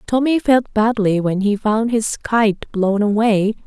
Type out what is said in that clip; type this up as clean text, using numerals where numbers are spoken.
Tommy felt badly when he found his kite blown away